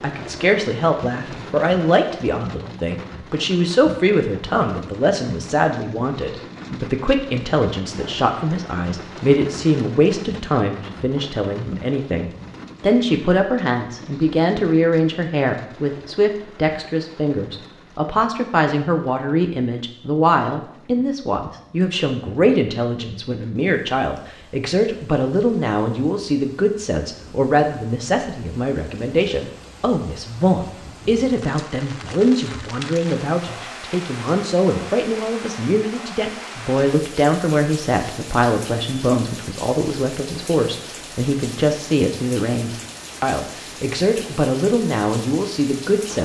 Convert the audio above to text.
I could scarcely help laughing, for I liked the odd little thing, but she was so free with her tongue that the lesson was sadly wanted. But the quick intelligence that shot from his eyes made it seem a waste of time to finish telling him anything. Then she put up her hands and began to rearrange her hair with swift, dexterous fingers, apostrophizing her watery image the while in this wise. "You have shown great intelligence when a mere child. Exert but a little now, and you will see the good sense, or rather the necessity of my recommendation. Oh, Miss Vaughn, is it about them villains you are wandering about, taking on so and frightening all of us nearly to death?" The boy looked down from where he sat to the pile of flesh and bones which was all that was left of his horse, and he could just see it through the rain. "Child, exert but a little now, and you will see the good sense